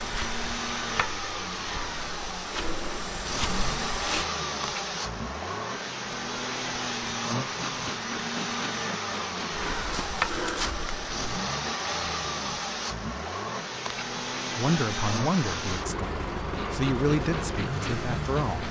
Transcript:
Wonder upon wonder, he exclaimed. So you really did speak the truth after all.